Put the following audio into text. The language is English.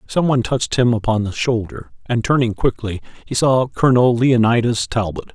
Someone touched him upon the shoulder, and turning quickly, he saw Colonel Leonidas Talbot.